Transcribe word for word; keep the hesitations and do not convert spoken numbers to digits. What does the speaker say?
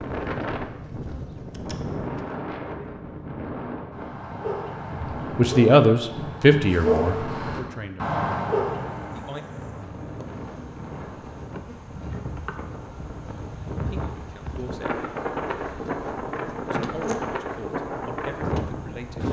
which the others, fifty or more, were trained to follow. Keep going. People of Count Dorset told much thought on everything that related